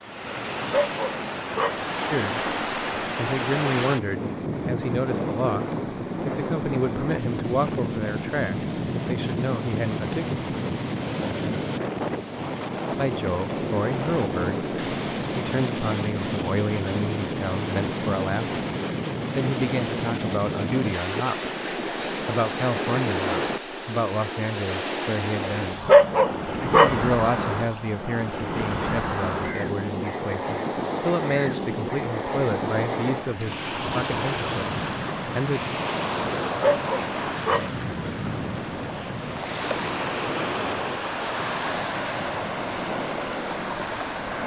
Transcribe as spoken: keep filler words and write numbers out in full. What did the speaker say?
Curious, Pinky grimly wondered, as he noticed the loss, if the company would permit him to walk over their track if they should know he hadn't a ticket. "By Jove, Rory Hurlbird!" He turned upon me with an oily and uneasy frown meant for a laugh. Then he began to talk about a duty on hop, about Californian hop, about Los Angeles, where he had been. I think the girl ought to have the appearance of being chaperoned with Edward in these places. Philip managed to complete his toilet by the use of his pocket handkerchief, and the